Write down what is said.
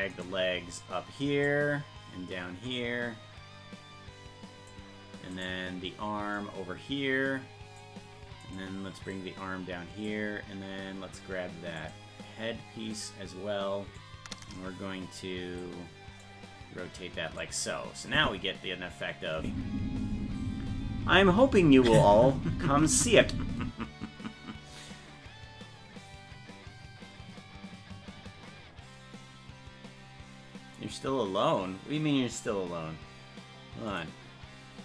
drag the legs up here and down here. And then the arm over here. And then let's bring the arm down here. And then let's grab that headpiece as well. And we're going to rotate that like so. So now we get the effect of... I'm hoping you will all come see it. You're still alone? What do you mean you're still alone? Hold on.